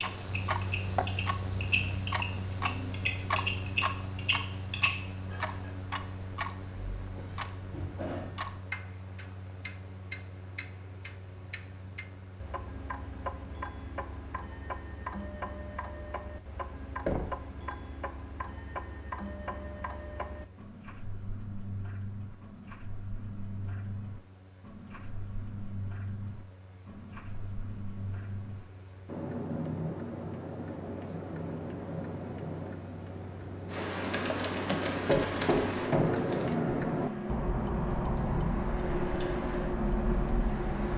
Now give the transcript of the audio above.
(no speech)